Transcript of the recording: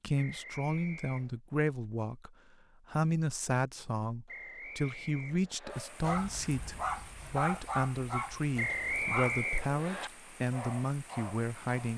came strolling down the gravel walk, humming a sad song, till he reached a stone seat right under the tree where the parrot and the monkey were hiding.